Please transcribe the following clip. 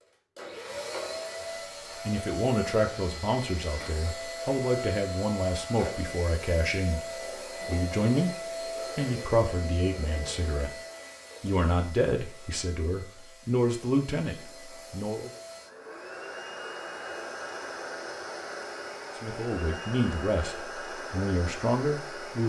And if it won't attract those bouncers out there, I would like to have one last smoke before I cash in. Will you join me? And he proffered the ape-man a cigarette. You are not dead, he said to her, nor is the lieutenant, nor... Smith Oldwick need rest. When we are stronger, we